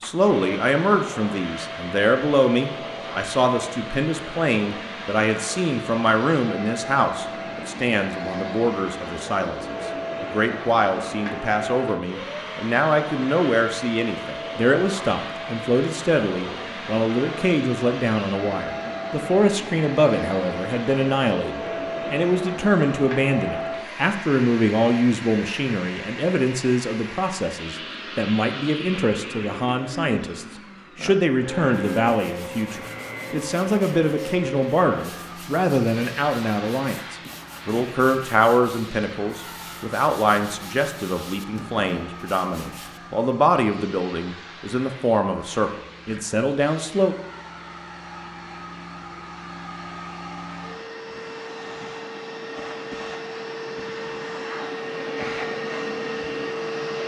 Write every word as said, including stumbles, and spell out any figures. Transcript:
Slowly, I emerged from these, and there below me, I saw the stupendous plain that I had seen from my room in this house that stands along the borders of the silences. A great while seemed to pass over me, and now I could nowhere see anything. There it was stopped and floated steadily, while a little cage was let down on a wire. The forest screen above it, however, had been annihilated, and it was determined to abandon it. After removing all usable machinery and evidences of the processes that might be of interest to the Han scientists, should they return to the valley in the future. It sounds like a bit of occasional barter, rather than an out-and-out alliance. Little curved towers and pinnacles, with outlines suggestive of leaping flames, predominate, while the body of the building is in the form of a circle. It settled down slowly.